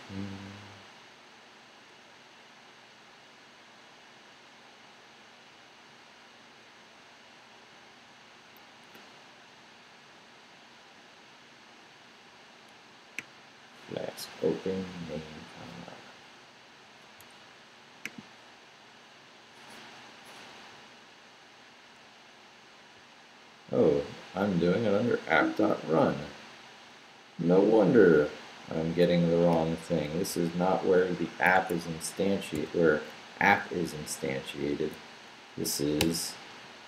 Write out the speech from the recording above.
Let's open main camera. Oh, I'm doing it under app.run. No wonder I'm getting the wrong thing. This is not where the app is instantiated, where app is instantiated. This is